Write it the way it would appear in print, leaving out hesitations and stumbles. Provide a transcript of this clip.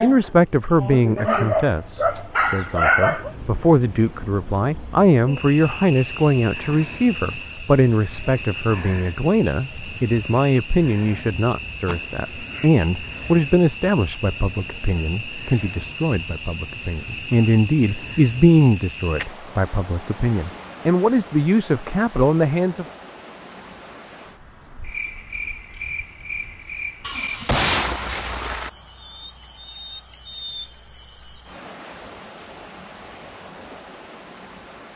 In respect of her being a countess, said Sancho, before the Duke could reply, I am, for your highness, going out to receive her. But in respect of her being a duenna, it is my opinion you should not stir a step. And what has been established by public opinion can be destroyed by public opinion, and indeed is being destroyed by public opinion. And what is the use of capital in the hands of...